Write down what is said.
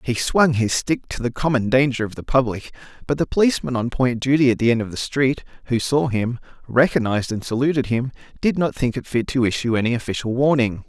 He swung his stick to the common danger of the public, but the policeman on point duty at the end of the street, who saw him, recognised and saluted him, did not think it fit to issue any official warning.